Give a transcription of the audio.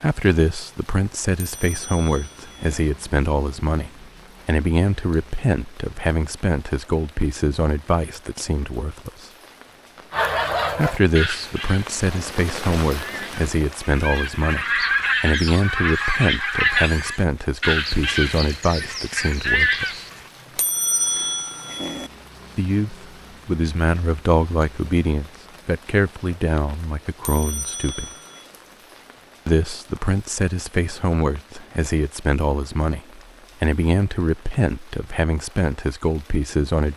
After this, the prince set his face homewards, as he had spent all his money, and he began to repent of having spent his gold pieces on advice that seemed worthless. After this, the prince set his face homewards, as he had spent all his money, and he began to repent of having spent his gold pieces on advice that seemed worthless. The youth, with his manner of dog-like obedience, got carefully down like a crone stooping. This, the prince set his face homewards, as he had spent all his money, and he began to repent of having spent his gold pieces on advice